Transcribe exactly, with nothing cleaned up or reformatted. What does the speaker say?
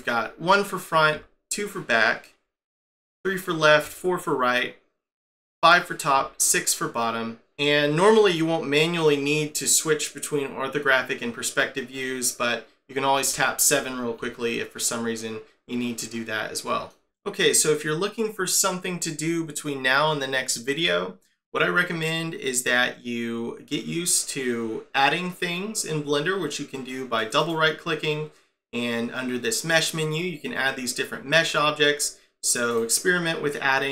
got one for front, two for back, three for left, four for right, five for top, six for bottom. And normally you won't manually need to switch between orthographic and perspective views, but you can always tap seven real quickly if for some reason you need to do that as well. Okay, so if you're looking for something to do between now and the next video, what I recommend is that you get used to adding things in Blender, which you can do by double right clicking, and under this mesh menu you can add these different mesh objects. So experiment with adding